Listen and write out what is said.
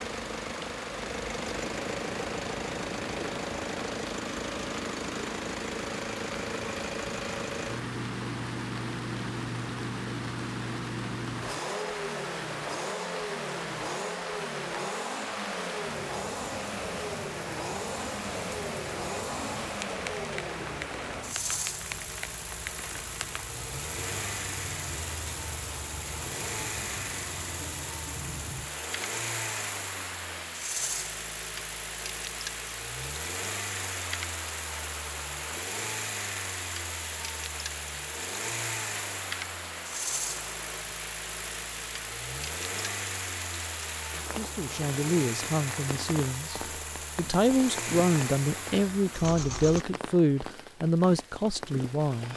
Crystal chandeliers hung from the ceilings. The tables groaned under every kind of delicate food and the most costly wine.